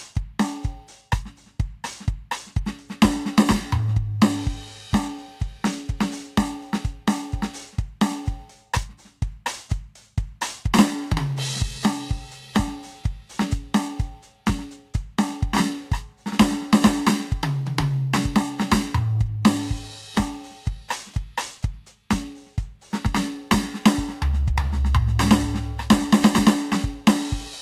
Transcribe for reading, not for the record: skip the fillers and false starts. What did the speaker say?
(no speech)